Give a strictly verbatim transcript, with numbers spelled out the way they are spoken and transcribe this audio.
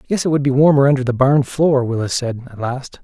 I guess it would be warmer under the barn floor, Willis said at last.